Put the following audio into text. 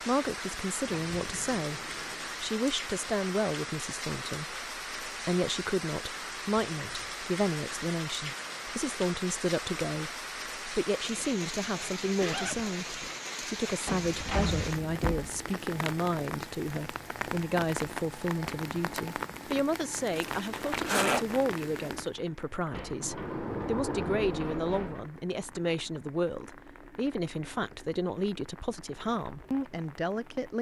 Margaret was considering what to say. She wished to stand well with Mrs. Thornton, and yet she could not, might not, give any explanation. Mrs. Thornton stood up to go, but yet she seemed to have something more to say. She took a savage pleasure in the idea of speaking her mind to her in the guise of fulfilment of a duty. For your mother's sake, I have thought it right to warn you against such improprieties. They must degrade you in the long run, in the estimation of the world, even if in fact they do not lead you to positive harm. And delicately